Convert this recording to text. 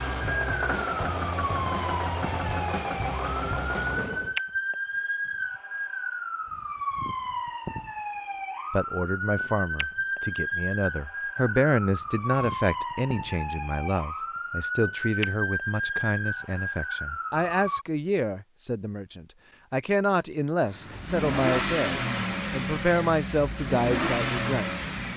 but ordered my farmer to get me another. Her barrenness did not affect any change in my love. I still treated her with much kindness and affection. "I ask a year," said the merchant. "I cannot in less settle my affairs, and prepare myself to die without regret."